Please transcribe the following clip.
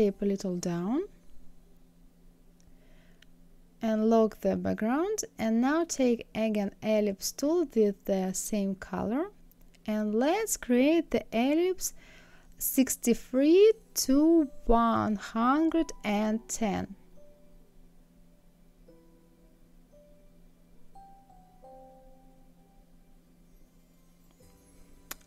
Tap a little down and lock the background, and now take again ellipse tool with the same color, and let's create the ellipse 63 to 110.